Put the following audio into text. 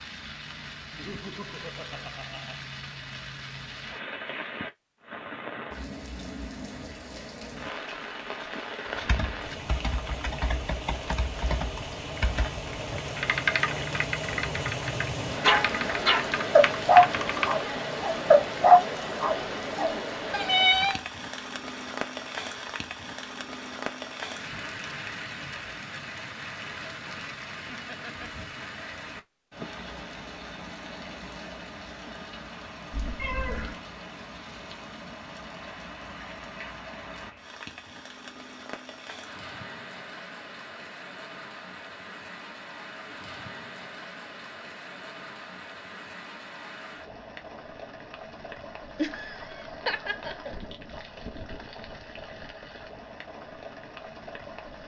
(no speech)